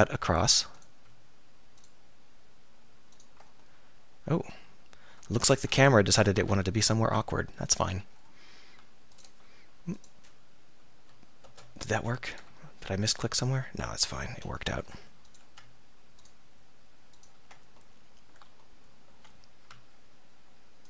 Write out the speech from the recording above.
cut across. Oh, looks like the camera decided it wanted to be somewhere awkward. That's fine. Did that work? Did I misclick somewhere? No, it's fine. It worked out.